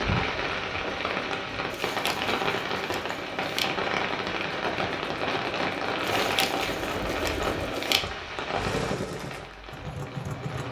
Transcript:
(no speech)